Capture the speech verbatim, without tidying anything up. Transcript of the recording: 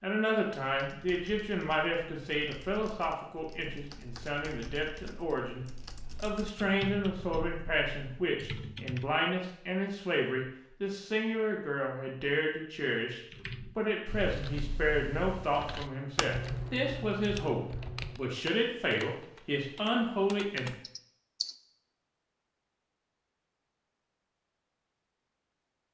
At another time, the Egyptian might have conceived a philosophical interest in sounding the depth and origin of the strange and absorbing passion which, in blindness and in slavery, this singular girl had dared to cherish, but at present he spared no thought from himself. This was his hope, but should it fail, his unholy and